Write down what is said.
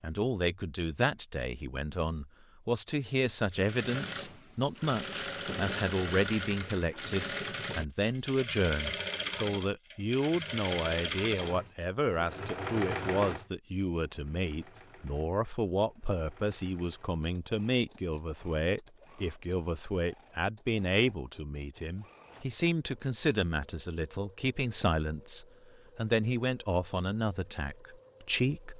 and all they could do that day, he went on, was to hear such evidence, not much, as had already been collected, and then to adjourn. So that you'd no idea whatever as to who it was that you were to meet, nor for what purpose he was coming to meet Gilverthwaite, if Gilverthwaite had been able to meet him. He seemed to consider matters a little, keeping silence, and then he went off on another tack. Cheek